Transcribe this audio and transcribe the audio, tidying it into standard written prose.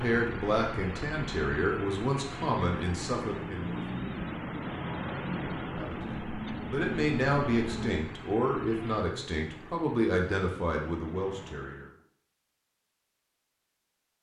Haired Black and Tan Terrier was once common in Suffolk, but it may now be extinct, or if not extinct, probably identified with the Welsh Terrier.